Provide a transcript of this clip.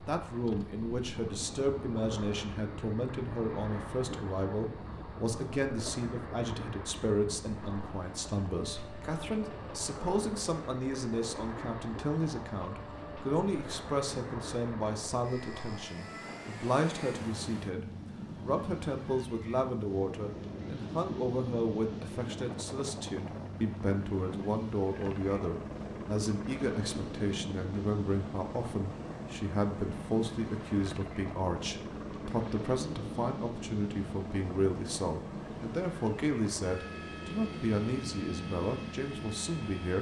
That room in which her disturbed imagination had tormented her on her first arrival was again the scene of agitated spirits and unquiet slumbers. Catherine, supposing some uneasiness on Captain Tilney's account, could only express her concern by silent attention, obliged her to be seated, rubbed her temples with lavender water, and hung over her with affectionate solicitude, bent towards one door or the other, as in eager expectation and remembering how often she had been falsely accused of being arch, thought the present a fine opportunity for being really so, and therefore gaily said, "Do not be uneasy, Isabella, James will soon be here."